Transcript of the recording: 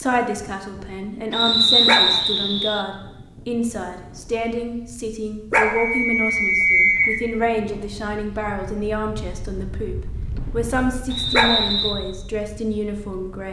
Inside this cattle pen, an armed sentry stood on guard. Inside, standing, sitting, or walking monotonously, within range of the shining barrels in the arm chest on the poop, were some 60 men and boys dressed in uniform grey.